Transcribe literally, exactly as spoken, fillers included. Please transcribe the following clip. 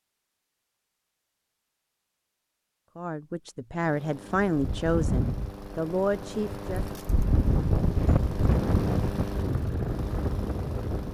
card which the parrot had finally chosen. The Lord Chief Justice